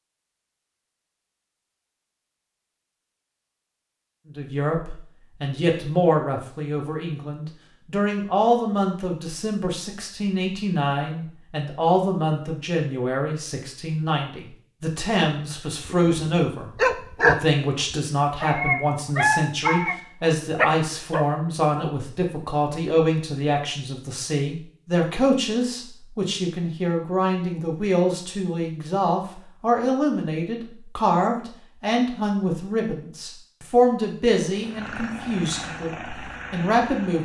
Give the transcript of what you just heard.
Of Europe, and yet more roughly over England, during all the month of December 1689 and all the month of January 1690. The Thames was frozen over, a thing which does not happen once in a century, as the ice forms on it with difficulty owing to the actions of the sea. Their coaches, which you can hear grinding the wheels 2 leagues off, are illuminated, carved, and hung with ribbons, formed a busy and confused group in rapid movement